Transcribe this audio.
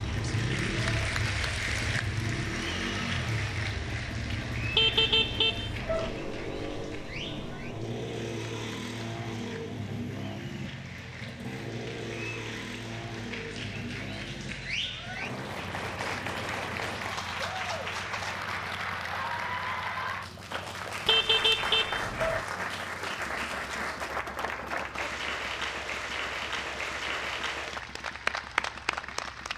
(no speech)